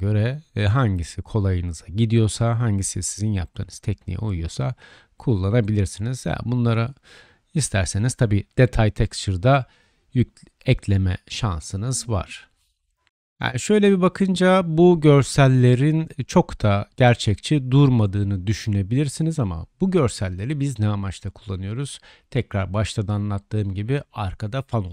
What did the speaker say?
göre hangisi kolayınıza gidiyorsa, hangisi sizin yaptığınız tekniğe uyuyorsa kullanabilirsiniz. Bunları isterseniz tabi detay texture'da ekleme şansınız var. Şöyle bir bakınca bu görsellerin çok da gerçekçi durmadığını düşünebilirsiniz ama bu görselleri biz ne amaçla kullanıyoruz? Tekrar başta da anlattığım gibi arkada funnel